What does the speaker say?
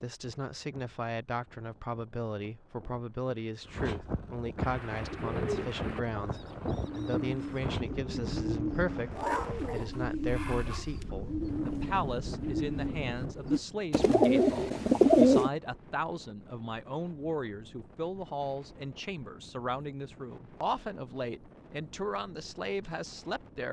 This does not signify a doctrine of probability, for probability is truth, only cognized upon insufficient grounds, and though the information it gives us is imperfect, it is not therefore deceitful. The palace is in the hands of the slaves from Gaethal, beside 1,000 of my own warriors who fill the halls and chambers surrounding this room. Often of late, in Turon the slave has slept there